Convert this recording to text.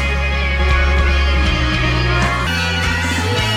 (no speech)